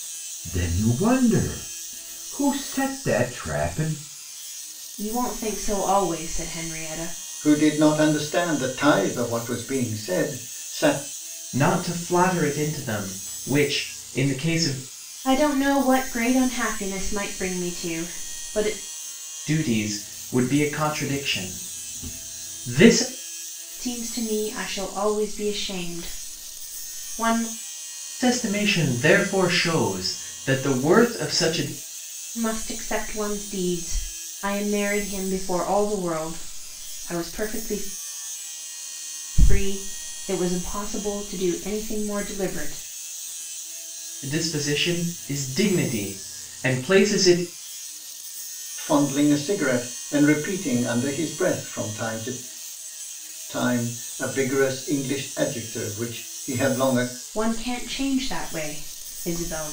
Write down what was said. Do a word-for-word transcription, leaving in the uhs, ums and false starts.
Then you wonder, who set that trap and... You won't think so always, said Henrietta, who did not understand the tithe of what was being said, sat... Not to flatter it into them, which, in the case of... I don't know what great unhappiness might bring me to, but it... Duties would be a contradiction. This... Seems to me I shall always be ashamed. One... Estimation therefore shows that the worth of such a... Must accept one's deeds. I am married him before all the world. I was perfectly free. It was impossible to do anything more deliberate. The disposition is dignity, and places it... Fondling a cigarette and repeating under his breath from time to time a vigorous English adjective which he had long... One can't change that way, Isabel.